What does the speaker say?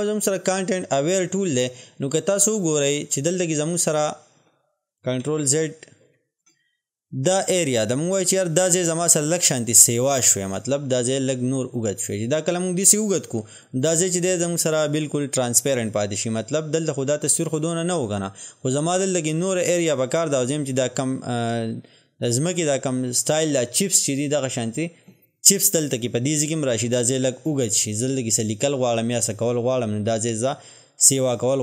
زموږ سره کانټینټ اویر ټول دی نو که تاسو وګورئ چې دلته کې زموږ سره کنټرول زیډ دا ایریا د موږ وایي چې یار دا ځای زما سره لږ شانتي سیوا شوی مطلب دا ځای لږ نور اوږد شوی چې دا کله موږ داسې اوږد کړو دا ځای چې دی زموږ سره بالکل ټرانسپیرنټ پاتې شي مطلب دلته خو دا تصویر خو دونه نه و که نه خو زما دلته کې نور ایریا پکار ده او زم چې دا کم د ځمکې دا کم سټایل دا چپس چې دي دغه شانتي چپس دلته کې په دې ځای کې هم راشي دا ځای لږ اوږد شي زه دلته کې څه لیکل غواړم یا څه کول غواړم نو دا ځای زه سیوا کول